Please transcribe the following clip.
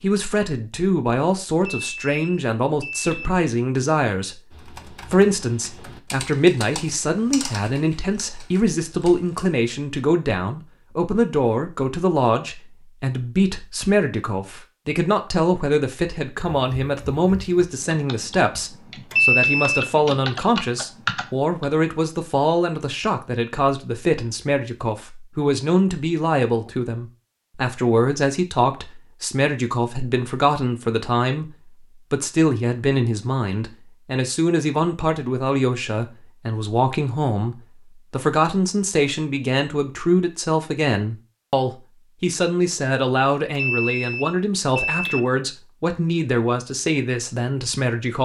He was fretted, too, by all sorts of strange and almost surprising desires. For instance, after midnight he suddenly had an intense, irresistible inclination to go down, open the door, go to the lodge, and beat Smerdykov. They could not tell whether the fit had come on him at the moment he was descending the steps, so that he must have fallen unconscious, or whether it was the fall and the shock that had caused the fit in Smerdykov, who was known to be liable to them. Afterwards, as he talked, Smerdykov had been forgotten for the time, but still he had been in his mind, and as soon as Ivan parted with Alyosha and was walking home, the forgotten sensation began to obtrude itself again. He suddenly said aloud angrily, and wondered himself afterwards what need there was to say this then to Smerdykov.